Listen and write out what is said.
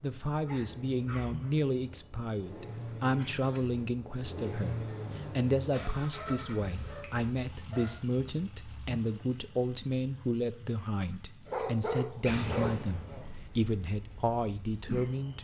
The 5 years being now nearly expired, I'm traveling in quest of her, and as I passed this way, I met this merchant and the good old man who led the hind, and sat down by them, even had I determined